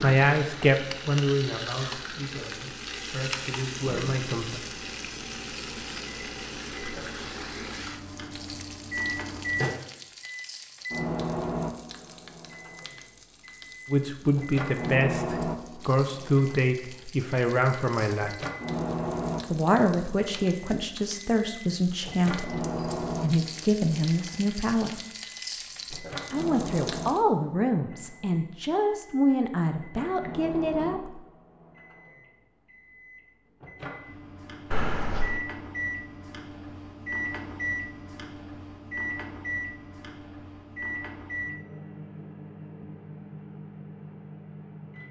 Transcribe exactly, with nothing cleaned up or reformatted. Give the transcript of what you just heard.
My eyes kept wandering about visually, perhaps this were my compass. Which would be the best course to take if I ran for my life? The water with which he had quenched his thirst was enchanted, and had given him this new power. I went through all the rooms, and just when I'd about given it up,